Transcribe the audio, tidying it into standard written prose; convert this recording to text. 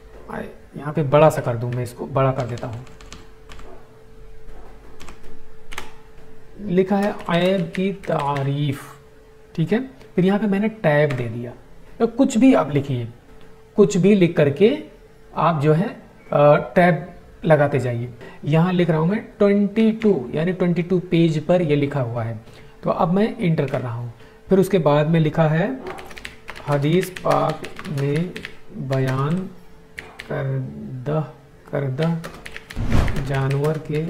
यहाँ पे बड़ा सा कर दूँ, मैं इसको बड़ा कर देता हूँ। लिखा है ऐब की तारीफ, ठीक है। फिर यहाँ पे मैंने टैग दे दिया। तो कुछ भी आप लिखिए, कुछ भी लिख करके आप जो है टैब लगाते जाइए। यहाँ लिख रहा हूँ मैं 22, यानी 22 पेज पर ये लिखा हुआ है। तो अब मैं इंटर कर रहा हूँ। फिर उसके बाद में लिखा है हदीस पाक में बयान करदा जानवर के